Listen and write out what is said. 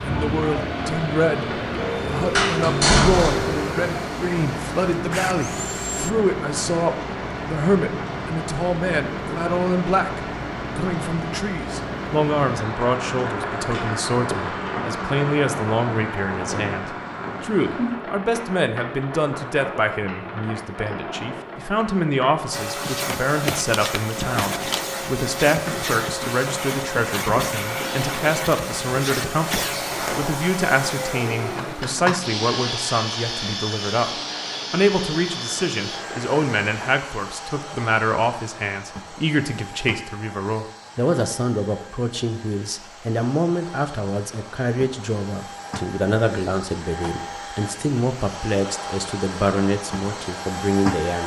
The world turned red. The hut went up and roared, and a red rain flooded the valley. Through it I saw the hermit and a tall man, clad all in black, coming from the trees. Long arms and broad shoulders betokened the swordsman, as plainly as the long rapier in his hand. Truly, our best men have been done to death by him, mused the bandit chief. We found him in the offices which the Baron had set up in the town, with a staff of clerks to register the treasure brought in, and to cast up the surrendered account books, with a view to ascertaining precisely what were the sums yet to be delivered up. Unable to reach a decision, his own men and Hagthorpe's took the matter off his hands, eager to give chase to Rivarol. There was a sound of approaching wheels, and a moment afterwards a carriage drove up, with another glance at Beryl, and still more perplexed as to the baronet's motive for bringing the young